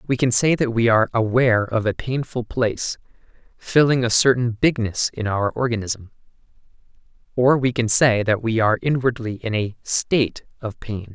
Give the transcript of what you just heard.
we can say that we are aware of a painful place, filling a certain bigness in our organism. Or we can say that we are inwardly in a state of pain.